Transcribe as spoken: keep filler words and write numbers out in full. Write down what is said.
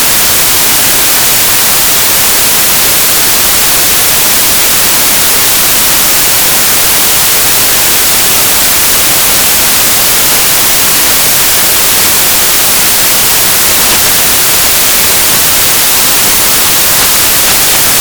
(no speech)